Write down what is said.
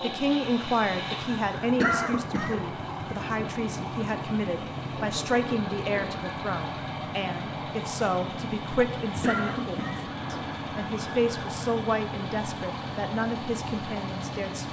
The king inquired if he had any excuse to plead for the high treason he had committed by striking the heir to the throne, and, if so, to be quick in setting forth. And his face was so white and desperate that none of his companions dared speak.